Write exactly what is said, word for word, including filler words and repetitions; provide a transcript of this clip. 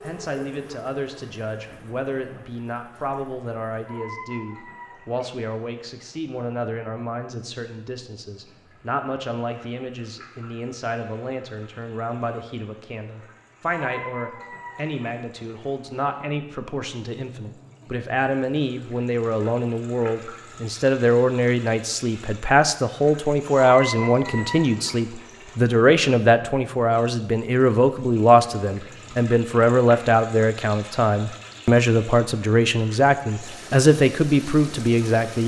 Hence I leave it to others to judge whether it be not probable that our ideas do, whilst we are awake, succeed one another in our minds at certain distances, not much unlike the images in the inside of a lantern turned round by the heat of a candle. Finite, or any magnitude, holds not any proportion to infinite. But if Adam and Eve, when they were alone in the world, instead of their ordinary night's sleep, had passed the whole twenty-four hours in one continued sleep, the duration of that twenty-four hours had been irrevocably lost to them, and been forever left out of their account of time. Measure the parts of duration exactly, as if they could be proved to be exactly